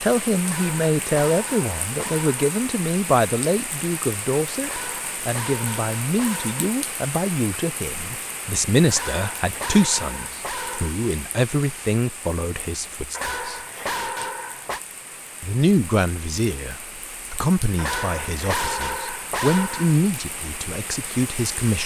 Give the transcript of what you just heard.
Tell him he may tell everyone that they were given to me by the late Duke of Dorset, and given by me to you, and by you to him." This minister had 2 sons, who in everything followed his footsteps. The new Grand Vizier, accompanied by his officers, went immediately to execute his commission.